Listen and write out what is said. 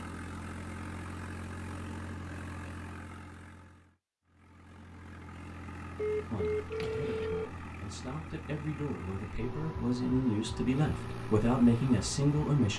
And stopped at every door where the paper was in use to be left, without making a single omission.